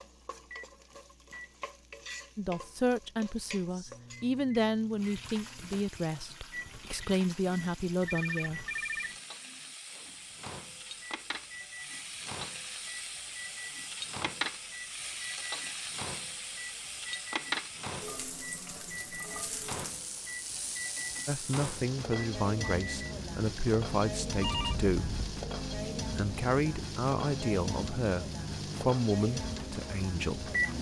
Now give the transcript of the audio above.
Doth search and pursue us, even then when we think to be at rest, exclaims the unhappy Laudonnière. Left nothing for the divine grace and the purified state to do, and carried our ideal of her from woman to angel.